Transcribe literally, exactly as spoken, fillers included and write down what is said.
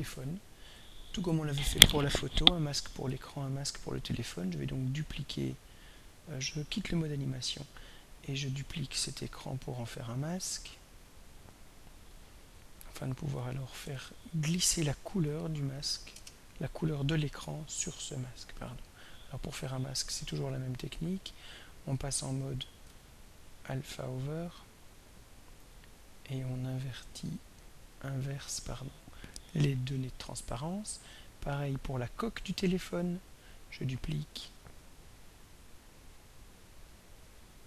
téléphone. Tout comme on l'avait fait pour la photo, un masque pour l'écran, un masque pour le téléphone. Je vais donc dupliquer, euh, je quitte le mode animation et je duplique cet écran pour en faire un masque, afin de pouvoir alors faire glisser la couleur du masque, la couleur de l'écran sur ce masque. Pardon. Alors pour faire un masque, c'est toujours la même technique. On passe en mode alpha over et on invertit, inverse, pardon. les données de transparence. Pareil pour la coque du téléphone, je duplique,